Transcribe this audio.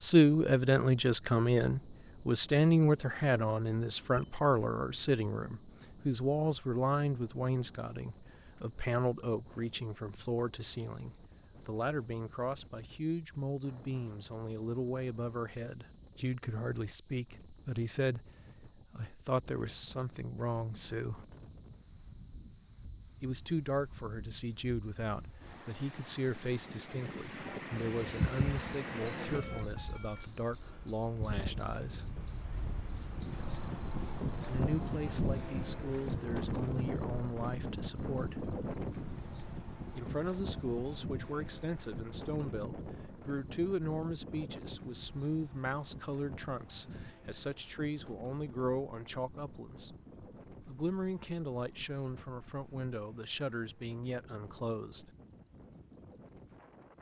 Sue, evidently just come in, was standing with her hat on in this front parlor or sitting room, whose walls were lined with wainscoting of paneled oak reaching from floor to ceiling, the latter being crossed by huge molded beams only a little way above her head. Jude could hardly speak, but he said, "I thought there was something wrong, Sue." It was too dark for her to see Jude without, but he could see her face distinctly, and there was an unmistakable tearfulness about the dark, long-lashed eyes. "In a new place like these schools, there's only your own life to support." In front of the schools, which were extensive and stone-built, grew 2 enormous beeches with smooth, mouse-colored trunks, as such trees will only grow on chalk uplands. A glimmering candlelight shone from a front window, the shutters being yet unclosed.